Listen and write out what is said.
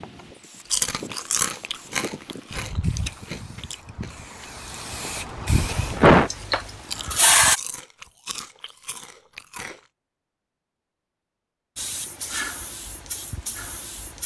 (no speech)